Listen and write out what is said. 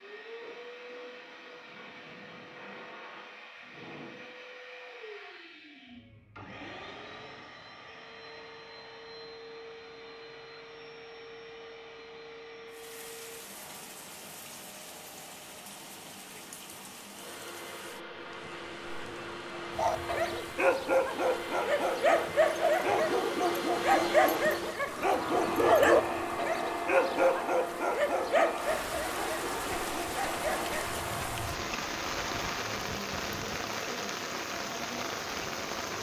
(no speech)